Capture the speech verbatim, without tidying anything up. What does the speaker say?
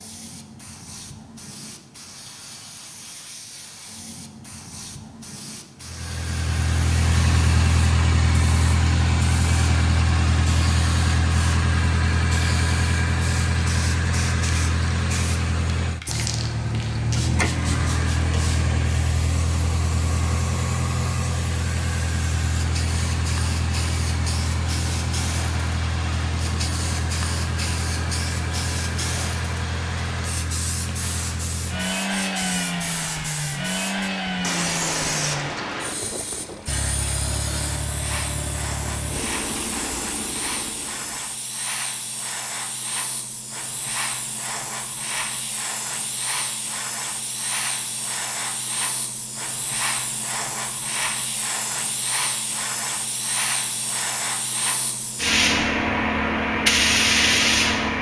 (no speech)